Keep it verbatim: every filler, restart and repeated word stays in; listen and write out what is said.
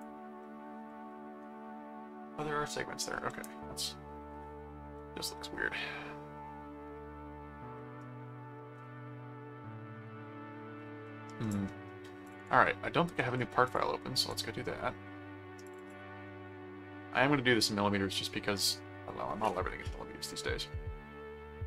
Oh, there are segments there. Okay, that's just looks weird. Hmm. Alright, I don't think I have a new part file open, so let's go do that. I am going to do this in millimeters just because, well, I model everything in millimeters these days.